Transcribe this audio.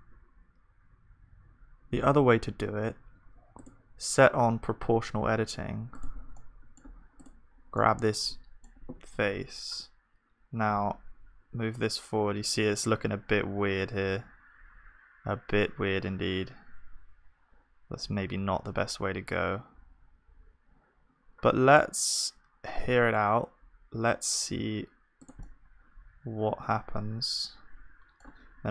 The other way to do it, set on proportional editing, grab this face, now move this forward. You see it's looking a bit weird here, a bit weird indeed. That's maybe not the best way to go, but let's hear it out. Let's see what happens.